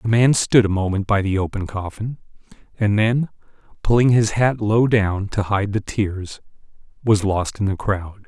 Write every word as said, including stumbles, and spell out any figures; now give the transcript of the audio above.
The man stood a moment by the open coffin, and then, pulling his hat low down to hide the tears, was lost in the crowd.